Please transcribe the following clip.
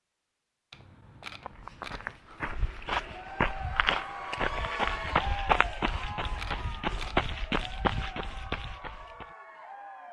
(no speech)